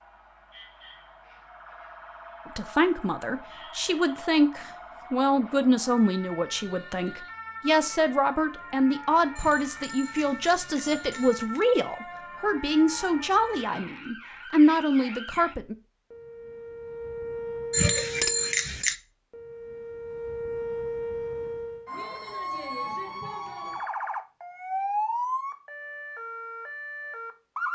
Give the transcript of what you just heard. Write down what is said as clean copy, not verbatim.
To thank Mother, she would think, well, goodness only knew what she would think. Yes, said Robert, and the odd part is that you feel just as if it was real. Her being so jolly, I mean. And not only the carpet...